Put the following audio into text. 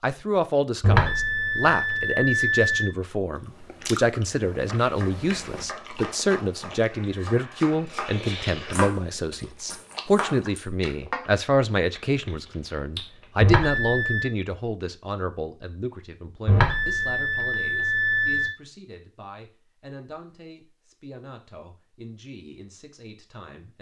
I threw off all disguise, laughed at any suggestion of reform, which I considered as not only useless, but certain of subjecting me to ridicule and contempt among my associates. Fortunately for me, as far as my education was concerned, I did not long continue to hold this honorable and lucrative employment. This latter Polonaise is preceded by an andante spianato in G in 6/8 time,